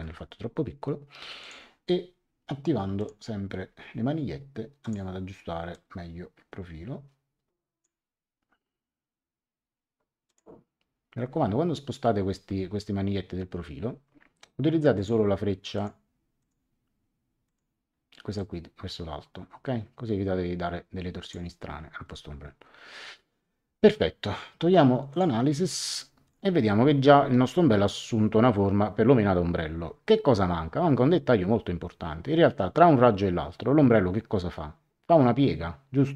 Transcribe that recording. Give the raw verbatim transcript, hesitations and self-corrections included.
l'ho fatto troppo piccolo, e attivando sempre le manigliette andiamo ad aggiustare meglio il profilo. Mi raccomando, quando spostate questi, queste manigliette del profilo, utilizzate solo la freccia, questa qui verso l'alto, ok? Così evitate di dare delle torsioni strane al posto ombrello. Perfetto, togliamo l'analysis e vediamo che già il nostro ombrello ha assunto una forma perlomeno ad ombrello. Che cosa manca? Manca un dettaglio molto importante. In realtà tra un raggio e l'altro l'ombrello che cosa fa? Fa una piega, giusto?